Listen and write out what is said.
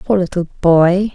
Poor little boy.